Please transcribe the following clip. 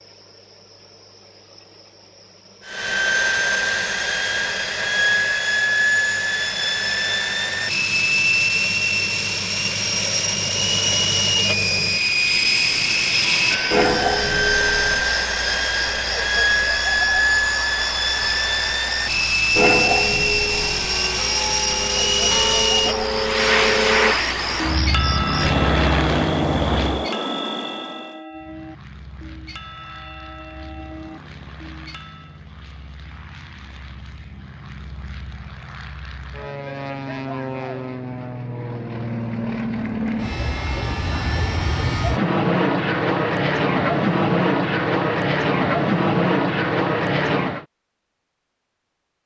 (no speech)